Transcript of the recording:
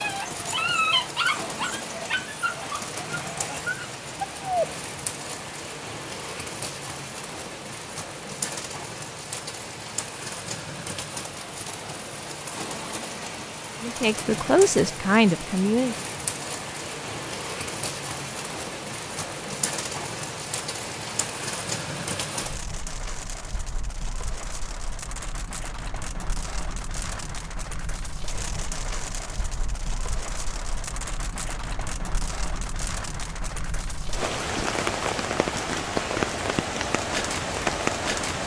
You take the closest kind of commute.